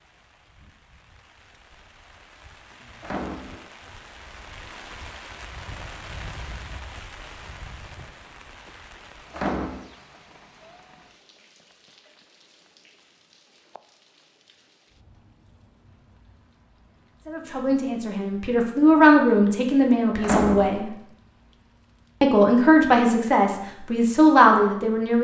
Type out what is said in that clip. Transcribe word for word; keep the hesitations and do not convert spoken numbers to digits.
Instead of troubling to answer him, Peter flew around the room, taking the mantelpiece on the way. Michael, encouraged by his success, breathed so loudly that they were nearly